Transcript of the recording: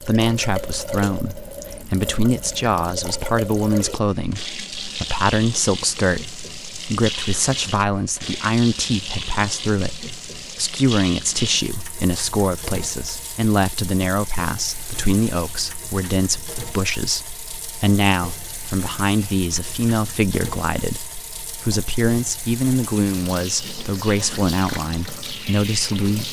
The man-trap was thrown, and between its jaws was part of a woman's clothing, a patterned silk skirt, gripped with such violence that the iron teeth had passed through it, skewering its tissue in a score of places, and left the narrow paths between the oaks were dense with bushes. And now, from behind these a female figure glided, whose appearance even in the gloom was, though graceful in outline, noticeably